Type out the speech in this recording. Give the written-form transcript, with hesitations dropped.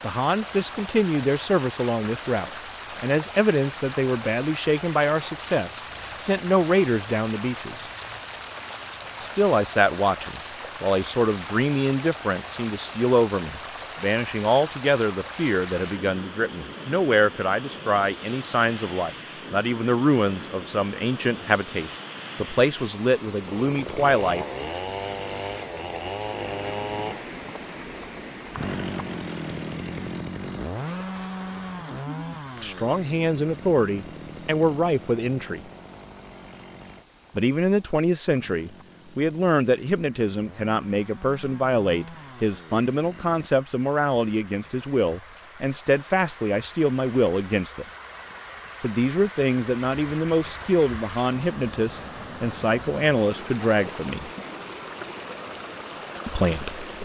The Hans discontinued their service along this route, and as evidence that they were badly shaken by our success, sent no raiders down the beaches. Still I sat watching, while a sort of dreamy indifference seemed to steal over me, banishing altogether the fear that had begun to grip me. Nowhere could I descry any signs of life, not even the ruins of some ancient habitation. The place was lit with a gloomy twilight, strong hands in authority, and were rife with intrigue. But even in the 20th century, we had learned that hypnotism cannot make a person violate his fundamental concepts of morality against his will, and steadfastly I steeled my will against them. But these were things that not even the most skilled of the Han hypnotists and psychoanalysts could drag from me. Plant.